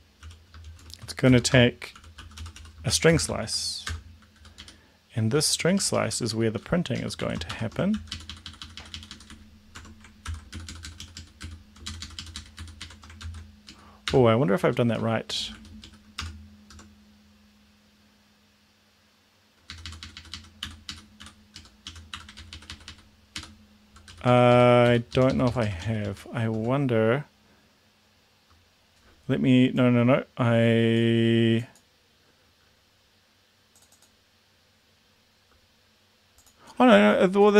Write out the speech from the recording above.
it's going to take a string slice. And this string slice is where the printing is going to happen. Oh, I wonder if I've done that right. I don't know if I have. I wonder. Let me. No. Oh no. Well,